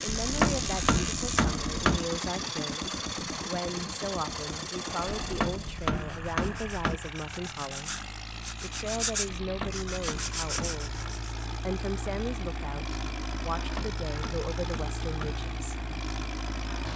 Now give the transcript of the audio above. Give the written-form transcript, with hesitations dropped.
In memory of that beautiful summer in the Ozark Hills, when, so often, we followed the old trail around the rise of Muffin Hollow, the trail that is nobody knows how old, and from Sammy's lookout, watched the day go over the western ridges.